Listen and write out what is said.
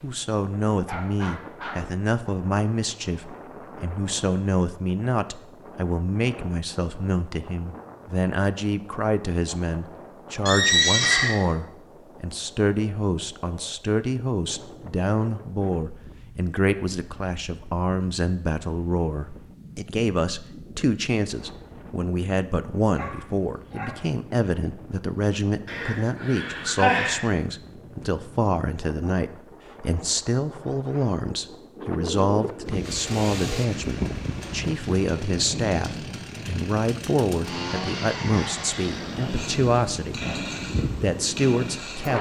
Whoso knoweth me hath enough of my mischief, and whoso knoweth me not, I will make myself known to him." Then Ajib cried to his men, "Charge once more," and sturdy host on sturdy host down bore, and great was the clash of arms and battle roar. It gave us 2 chances, when we had but 1 before. It became evident that the regiment could not reach Sulphur Springs until far into the night, and still full of alarms, he resolved to take a small detachment, chiefly of his staff, and ride forward at the utmost speed. Impetuosity. That Stuart's cavalry